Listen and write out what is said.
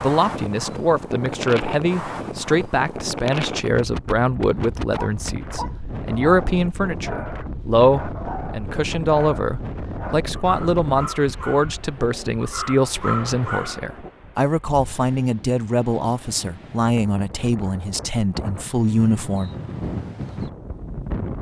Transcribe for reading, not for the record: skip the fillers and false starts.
The loftiness dwarfed the mixture of heavy, straight-backed Spanish chairs of brown wood with leathern seats, and European furniture, low and cushioned all over, like squat little monsters gorged to bursting with steel springs and horsehair. I recall finding a dead rebel officer lying on a table in his tent in full uniform.